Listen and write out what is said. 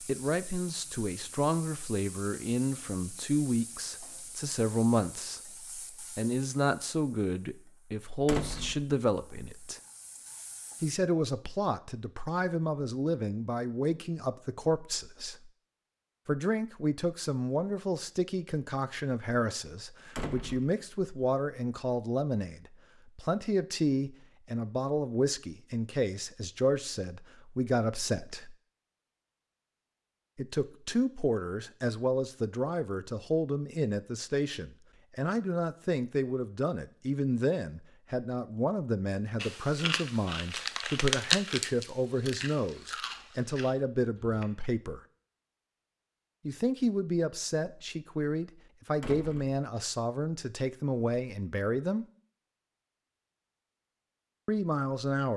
It ripens to a stronger flavor in from 2 weeks to several months, and is not so good if holes should develop in it. He said it was a plot to deprive him of his living by waking up the corpses. For drink, we took some wonderful sticky concoction of Harris's, which you mixed with water and called lemonade, plenty of tea, and a bottle of whiskey in case, as George said, we got upset. It took 2 porters as well as the driver to hold him in at the station, and I do not think they would have done it, even then, had not one of the men had the presence of mind to put a handkerchief over his nose and to light a bit of brown paper. "You think he would be upset," she queried, "if I gave a man a sovereign to take them away and bury them?" 3 miles an hour.